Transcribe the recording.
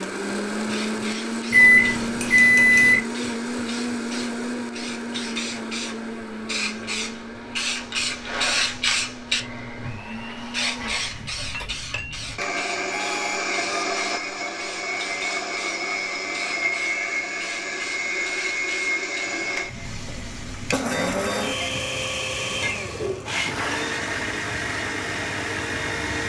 (no speech)